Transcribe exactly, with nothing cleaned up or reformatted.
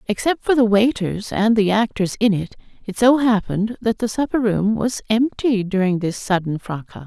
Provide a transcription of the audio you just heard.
Except for the waiters and the actors in it, it so happened that the supper room was empty during this sudden fracas.